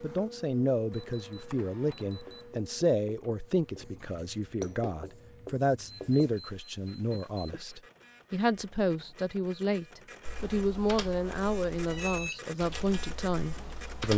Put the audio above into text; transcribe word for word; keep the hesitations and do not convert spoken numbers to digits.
But don't say no because you fear a licking, and say or think it's because you fear God, for that's neither Christian nor honest. He had supposed that he was late, but he was more than an hour in advance of the appointed time.